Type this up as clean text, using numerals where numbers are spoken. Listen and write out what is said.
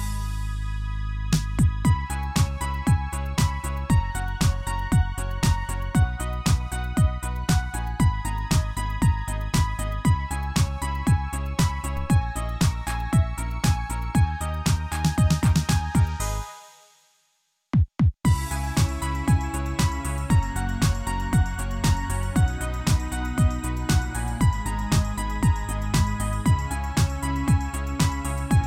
(no speech)